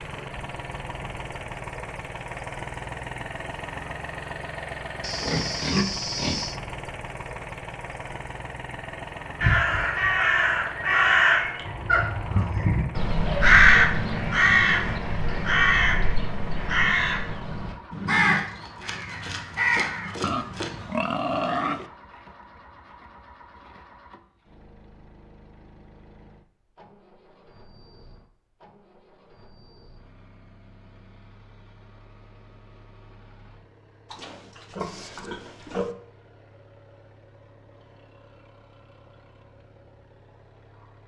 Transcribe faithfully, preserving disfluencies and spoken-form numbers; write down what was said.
(no speech)